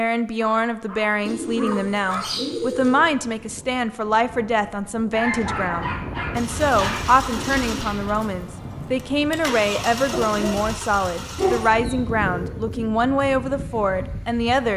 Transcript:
and Bjorn of the Bearings leading them now, with a mind to make a stand for life or death on some vantage ground. And so, often turning upon the Romans, they came in array ever growing more solid, to the rising ground, looking one way over the ford, and the other